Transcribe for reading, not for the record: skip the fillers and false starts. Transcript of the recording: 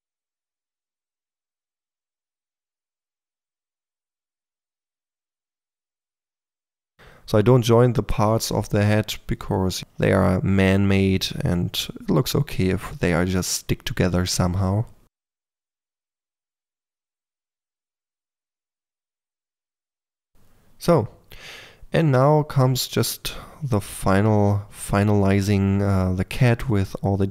So I don't join the parts of the head because they are man-made and it looks okay if they are just stick together somehow. So, and now comes just the finalizing the cat with all the